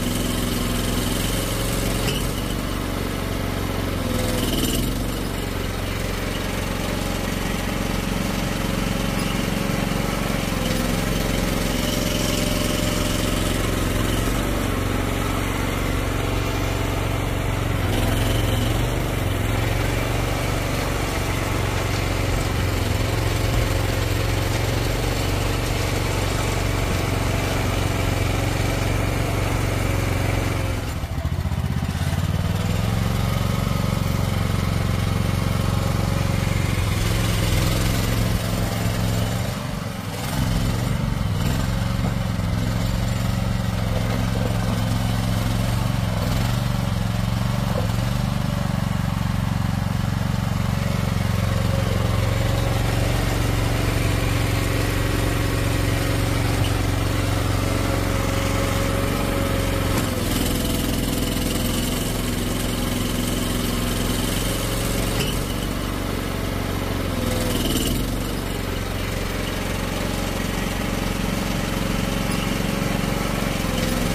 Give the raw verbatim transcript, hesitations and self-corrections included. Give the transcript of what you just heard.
(no speech)